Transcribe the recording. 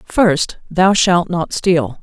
First, thou shalt not steal.